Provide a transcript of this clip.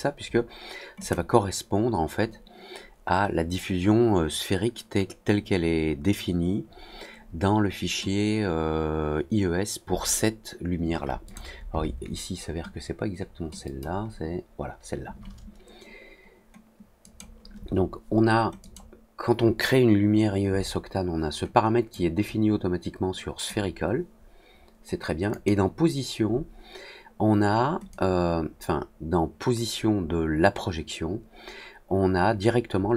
ça, puisque ça va correspondre en fait à la diffusion sphérique telle qu'elle est définie dans le fichier IES pour cette lumière là. Alors ici il s'avère que c'est pas exactement celle-là, c'est voilà celle-là. Donc on a, quand on crée une lumière IES Octane, on a ce paramètre qui est défini automatiquement sur Spherical, c'est très bien, et dans position on a, dans position de la projection, on a directement